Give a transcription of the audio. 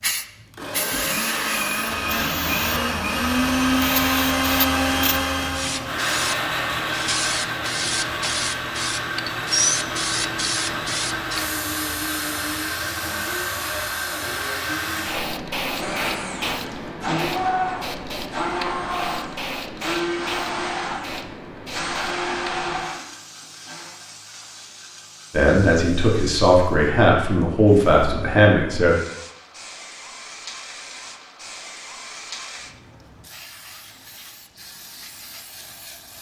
Then, as he took his soft grey hat from the holdfast of the hammock, said,